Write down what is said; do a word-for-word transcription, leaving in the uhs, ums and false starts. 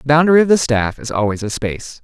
Boundary of the staff is always a space.